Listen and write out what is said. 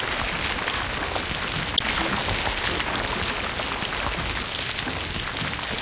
(no speech)